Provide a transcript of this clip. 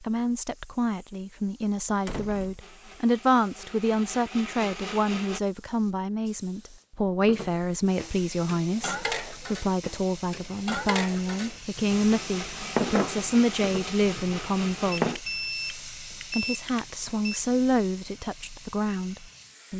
A man stepped quietly from the inner side of the road, and advanced with the uncertain tread of one who is overcome by amazement. "Poor wayfarers, may it please your Highness," replied the tall vagabond, bowing low. "The King and the Thief, the Princess and the Jade live in the common fold." And his hat swung so low that it touched the ground.